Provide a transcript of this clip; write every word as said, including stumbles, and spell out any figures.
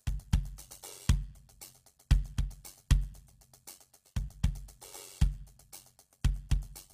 (no speech)